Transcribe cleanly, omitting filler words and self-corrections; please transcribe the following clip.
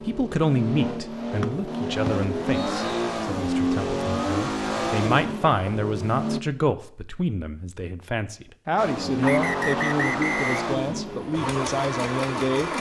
People could only meet and look each other in the face, said Mr. Templeton. They might find there was not such a gulf between them as they had fancied. Howdy, said Hale, taking in the group with his glance, but leaving his eyes on young Dave.